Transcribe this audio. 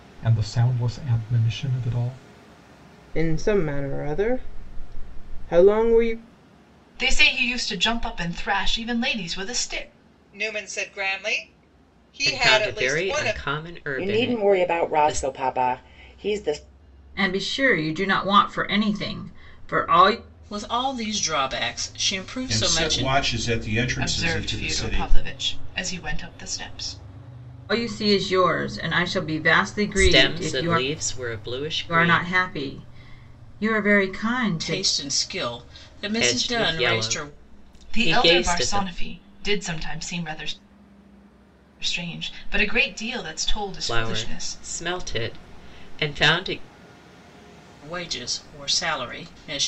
And the soundless admonition of it all? In some manner or other. How long were you... They say you used to jump up and thrash even ladies with a stick. Newman said grandly. He had at least one uncommon herb. You needn't worry about Roscoe, Papa. He's the... And be sure you do not want for anything, for all... With all these drawbacks, she improved so much. And set watches at the entrances into the city. Observed Fyodor Pavlovich as he went up the steps. All you see is yours, and I shall be vastly grieved if you leaves were a bluish green. You are not happy. You are very kind. Taste and skill that Mrs. Dunn raised her. The elder Varsonofy did sometimes seem rather strange, but a great deal that's told is foolishness. Smelt it, and found it. Wages or salary, as